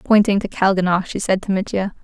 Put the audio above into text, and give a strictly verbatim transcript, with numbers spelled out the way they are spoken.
Pointing to Calganach, she said to Mitya,